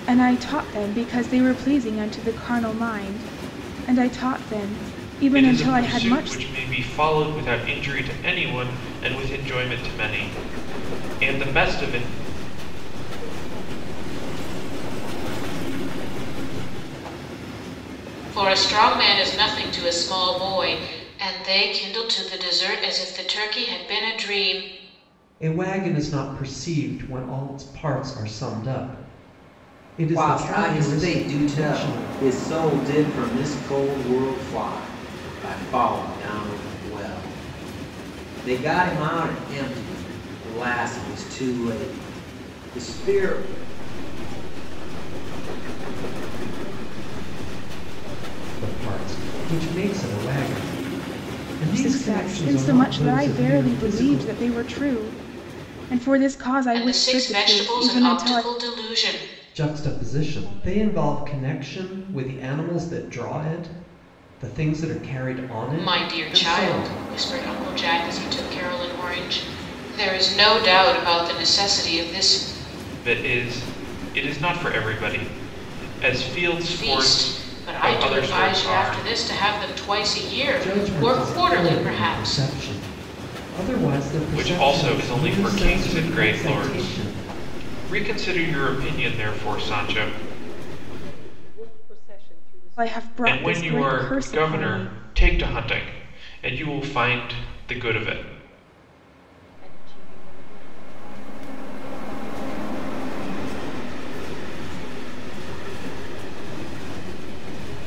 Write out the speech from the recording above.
And I taught them, because they were pleasing unto the carnal mind. And I taught them, even until I had much... which may be followed without injury to anyone, and with enjoyment to many. And the best of it... For a strong man is nothing to a small boy, and they kindled to the dessert as if the turkey had been a dream. A wagon is not perceived when all its parts are summed up. It is while trying to stay due tell, his soul did from this cold world fly, by falling down a well. They got him out and emptied him. Alas, it was too late. The spirit... the parts, which makes it a wagon. And these connections insomuch that I verily believed that they were true. And for this cause I withstood the truth, even until I... delusion. Juxtaposition. They involve connection with the animals that draw it, the things that are carried on it. My dear child, whispered Uncle Jack as he took Carolyn Orange, there is no doubt about the necessity of this. It is not for everybody. As field sports... But I do advise you after this to have them twice a year, or quarterly perhaps. Otherwise, which also is only for kings and great lords. Reconsider your opinion, therefore, Sancho. I have brought and when you are governor, take to hunting, and you will find the good of it.